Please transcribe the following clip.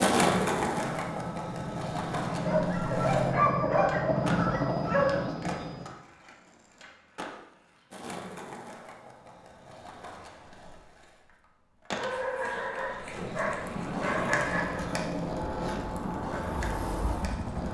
(no speech)